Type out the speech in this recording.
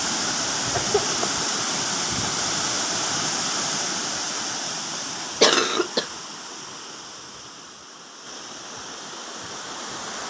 (no speech)